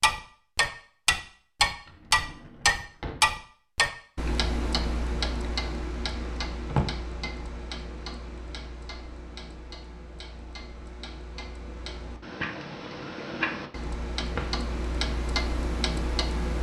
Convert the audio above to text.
(no speech)